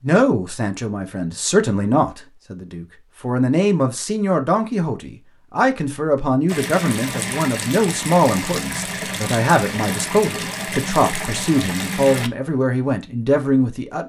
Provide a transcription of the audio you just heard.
"No, Sancho, my friend, certainly not," said the Duke, "for in the name of Señor Don Quixote, I confer upon you the government of one of no small importance that I have at my disposal. The trot pursued him and followed him everywhere he went, endeavoring with the utmost